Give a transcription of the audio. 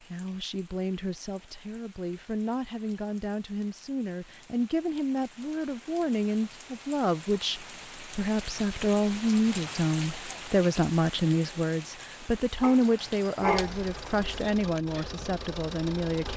Now she blamed herself terribly for not having gone down to him sooner and given him that word of warning and of love which perhaps after all he needed. There was not much in these words, but the tone in which they were uttered would have crushed anyone more susceptible than Amelia